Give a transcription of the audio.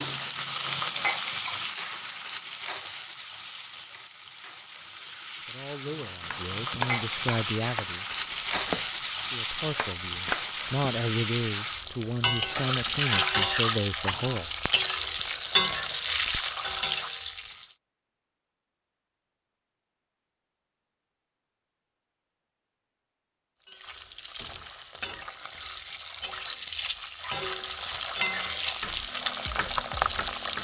But all lure ideas only describe reality to a partial view, not as it is to one who simultaneously surveys the whole.